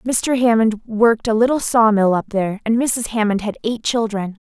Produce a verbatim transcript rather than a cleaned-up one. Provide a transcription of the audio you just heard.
Mister Hammond worked a little sawmill up there, and Missus Hammond had eight children.